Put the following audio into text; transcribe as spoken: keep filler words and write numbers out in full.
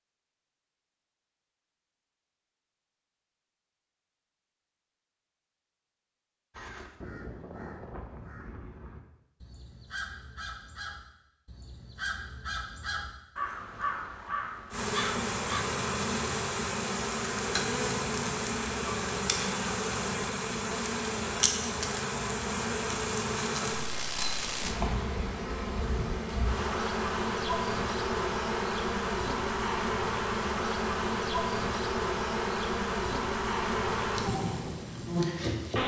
(no speech)